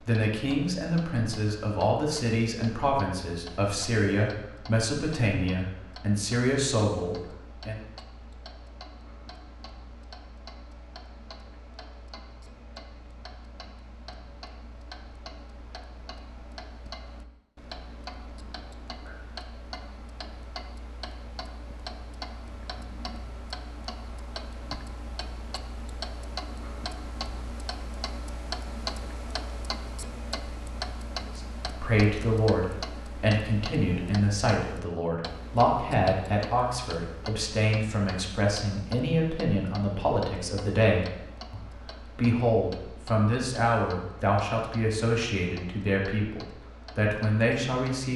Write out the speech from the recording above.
Then the kings and the princes of all the cities and provinces of Syria, Mesopotamia, and Syria Sobal, prayed to the Lord, and continued in the sight of the Lord. Locke had, at Oxford, abstained from expressing any opinion on the politics of the day. Behold, from this hour thou shalt be associated to their people, that when they shall receive